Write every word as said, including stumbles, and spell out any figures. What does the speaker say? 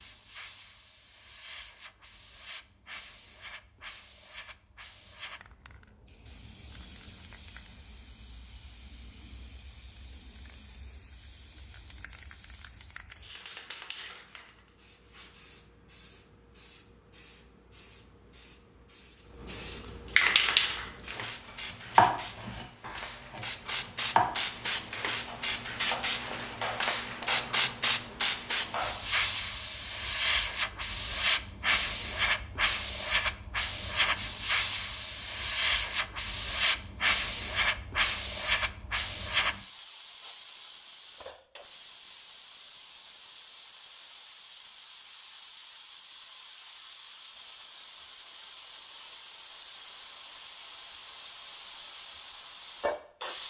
(no speech)